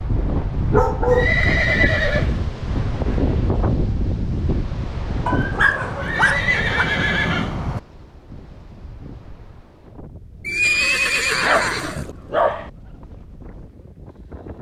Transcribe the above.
(no speech)